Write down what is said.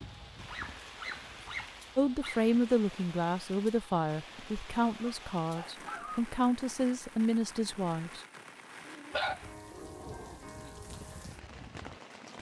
Hold the frame of the looking-glass over the fire with countless cards from countesses and ministers' wives.